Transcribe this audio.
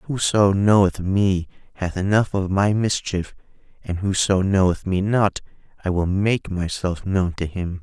Whoso knoweth me hath enough of my mischief, and whoso knoweth me not, I will make myself known to him.